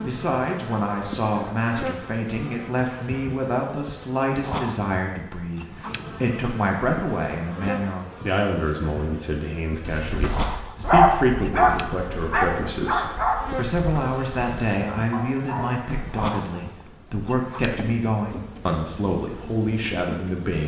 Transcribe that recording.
Besides, when I saw Master fainting, it left me without the slightest desire to breathe. It took my breath away in a manner of... The Islanders moaned, said Haines casually. Speak frequently to reflect our prejudices. For several hours that day, I wielded my pick doggedly. The work kept me going. Unslowly, wholly shadowing the bay